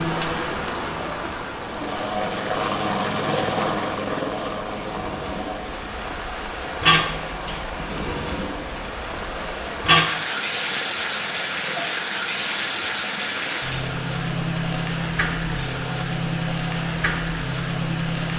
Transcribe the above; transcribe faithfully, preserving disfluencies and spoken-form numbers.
(no speech)